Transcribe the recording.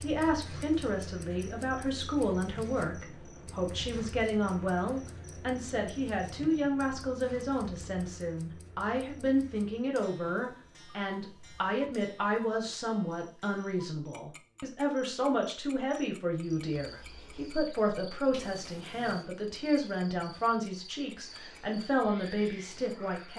He asked interestedly about her school and her work, hoped she was getting on well, and said he had 2 young rascals of his own to send soon. I have been thinking it over, and I admit I was somewhat unreasonable. He's ever so much too heavy for you, dear. He put forth a protesting hand, but the tears ran down Phronsie's cheeks and fell on the baby's stiff white cap.